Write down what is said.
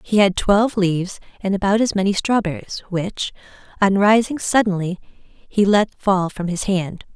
He had 12 leaves and about as many strawberries, which, on rising suddenly, he let fall from his hand.